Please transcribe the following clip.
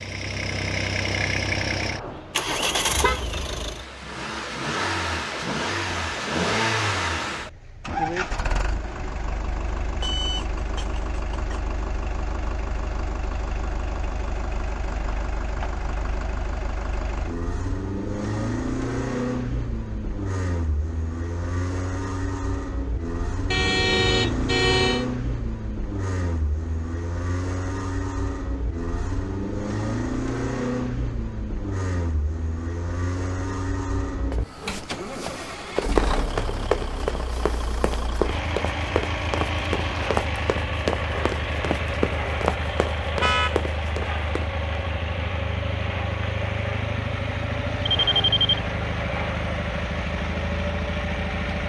(no speech)